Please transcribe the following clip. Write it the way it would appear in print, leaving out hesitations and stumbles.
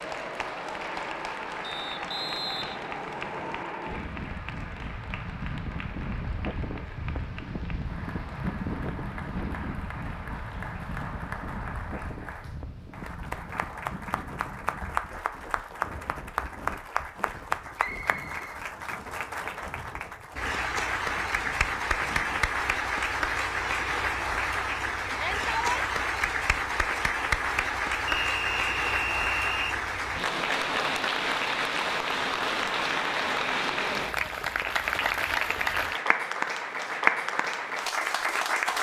(no speech)